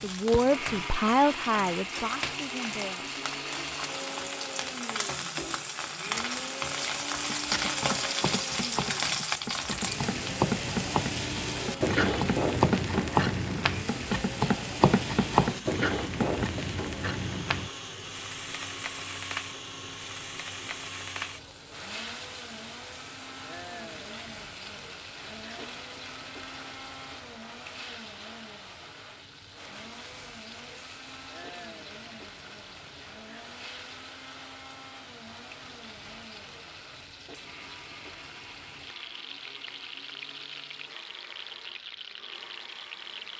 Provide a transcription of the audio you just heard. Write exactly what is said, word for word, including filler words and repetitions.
The wharves were piled high with boxes and barrels.